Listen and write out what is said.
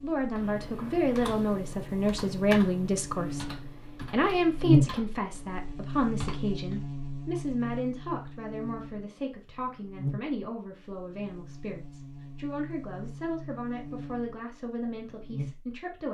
Laura Dunbar took very little notice of her nurse's rambling discourse, and I am fain to confess that, upon this occasion, Mrs. Madden talked rather more for the sake of talking than from any overflow of animal spirits, drew on her gloves, settled her bonnet before the glass over the mantelpiece, and tripped away